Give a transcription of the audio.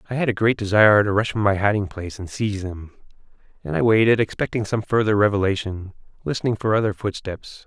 I had a great desire to rush from my hiding place and seize them, and I waited, expecting some further revelation, listening for other footsteps.